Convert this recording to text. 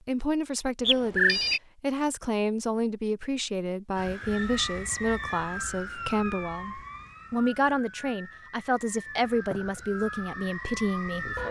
In point of respectability, it has claims only to be appreciated by the ambitious middle class of Camberwell. When we got on the train, I felt as if everybody must be looking at me and pitying me.